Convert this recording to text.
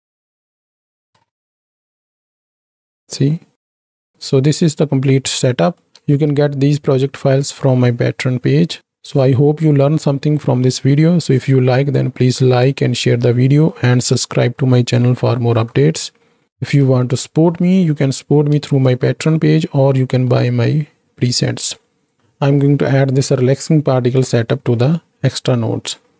See, so this is the complete setup. You can get these project files from my Patreon page. So I hope you learned something from this video. So if you like, then please like and share the video and subscribe to my channel for more updates. If you want to support me, you can support me through my Patreon page, or you can buy my presets. I'm going to add this relaxing particle setup to the extra nodes.